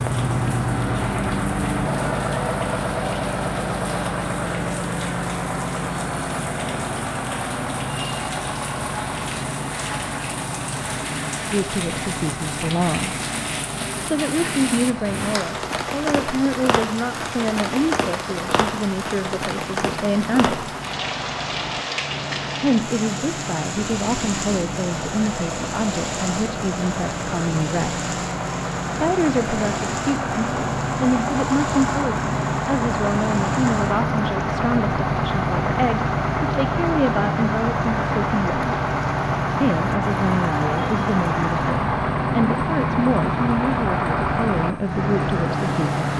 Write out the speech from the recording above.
due to the procedures belong. So that this is new to Bright Noah, although apparently does not stand on any association to the nature of the places which they inhabit. Hence, it is this style which is often colored so as to imitate the object on which these insects commonly rest. Spiders are possessed of cute pencils and exhibit much intelligence, as is well known that females often show the strongest affection for their eggs, which they carry about enveloped in silken web. Pale, as is known earlier, is the more beautiful, and departs more from the usual coloring of the group to which the species